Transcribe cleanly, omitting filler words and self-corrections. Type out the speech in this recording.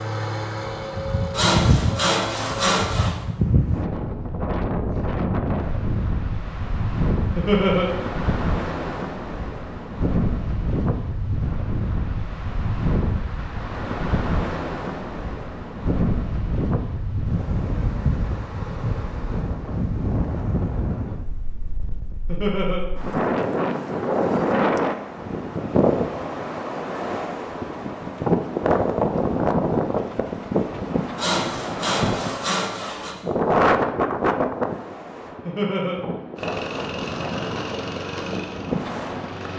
(no speech)